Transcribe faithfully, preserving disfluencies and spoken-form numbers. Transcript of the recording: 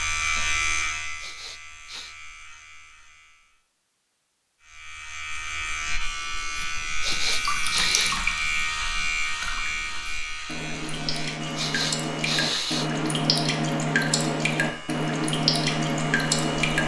(no speech)